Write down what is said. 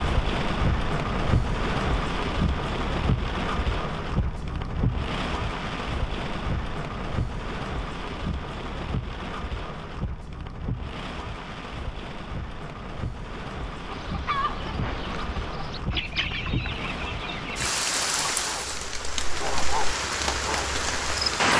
(no speech)